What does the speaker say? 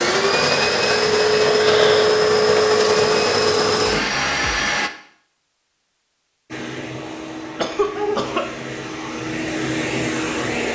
(no speech)